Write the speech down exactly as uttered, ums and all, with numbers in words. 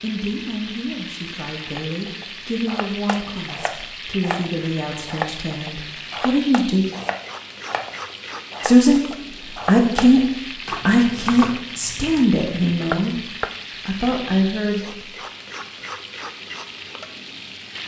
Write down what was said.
In being home here, she cried gaily, giving a warm clasp to his eagerly outstretched hand. What are you doing? Susan, I can't, I can't stand it, he moaned. I thought I heard...